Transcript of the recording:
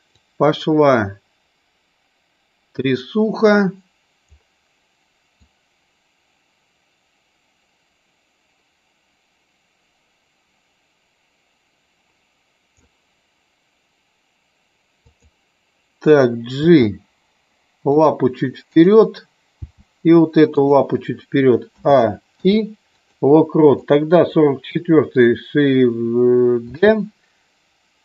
Пошла трясуха. Так, G. Лапу чуть вперед. И вот эту лапу чуть вперед. А. И локрот. Тогда 44-й shift D.